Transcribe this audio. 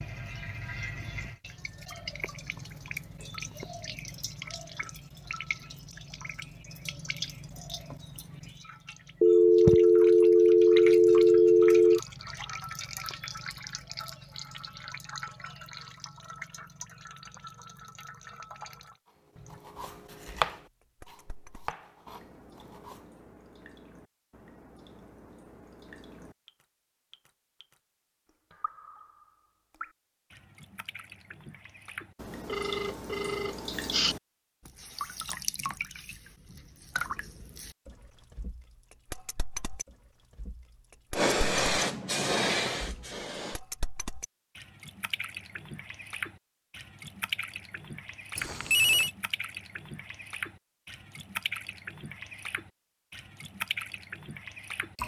(no speech)